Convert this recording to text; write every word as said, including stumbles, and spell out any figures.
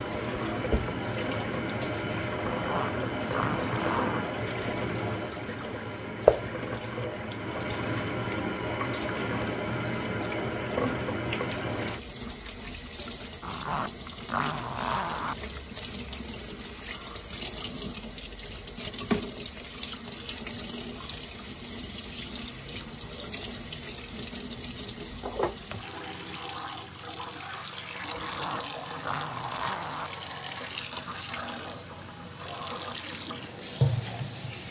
(no speech)